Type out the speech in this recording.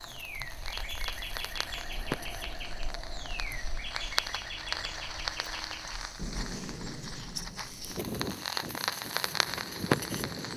(no speech)